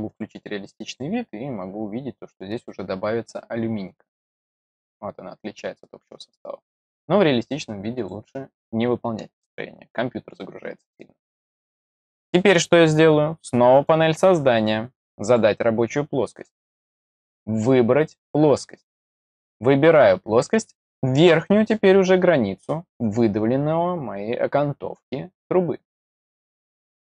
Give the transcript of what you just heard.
Могу включить реалистичный вид и могу увидеть, что здесь уже добавится алюминька. Вот она отличается от общего состава. Но в реалистичном виде лучше не выполнять построение. Компьютер загружается сильно. Теперь что я сделаю? Снова панель создания. Задать рабочую плоскость. Выбрать плоскость. Выбираю плоскость. Верхнюю теперь уже границу выдавленного моей окантовки трубы.